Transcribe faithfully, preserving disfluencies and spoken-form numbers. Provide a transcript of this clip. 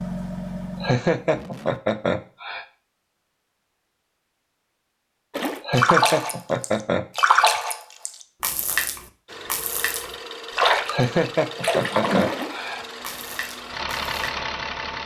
(no speech)